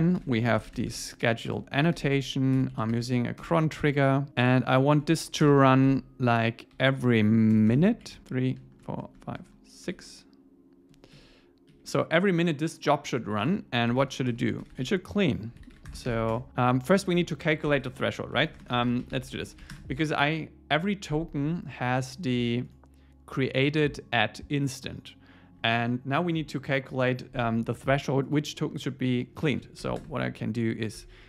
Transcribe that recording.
we have the scheduled annotation. I'm using a cron trigger and I want this to run like every minute. 3, 4, 5, 6. So every minute this job should run. And what should it do? It should clean. So first we need to calculate the threshold, right? Let's do this because every token has the created at instant. And now we need to calculate the threshold, which token should be cleaned. So what I can do is